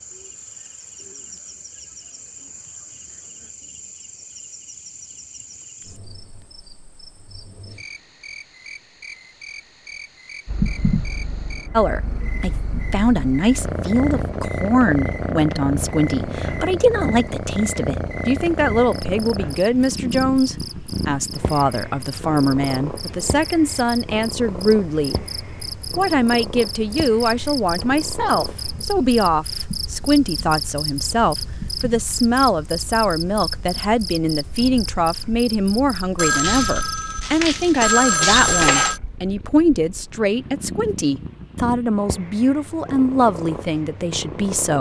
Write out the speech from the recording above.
I found a nice field of corn, went on Squinty, but I did not like the taste of it. Do you think that little pig will be good, Mr. Jones? Asked the father of the farmer man. But the second son answered rudely, What I might give to you I shall want myself, so be off. Squinty thought so himself, for the smell of the sour milk that had been in the feeding trough made him more hungry than ever. And I think I'd like that one. And he pointed straight at Squinty. Thought it a most beautiful and lovely thing that they should be so.